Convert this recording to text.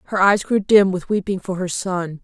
Her eyes grew dim with weeping for her son.